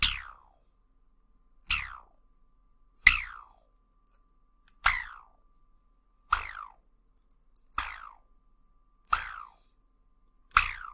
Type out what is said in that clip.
(no speech)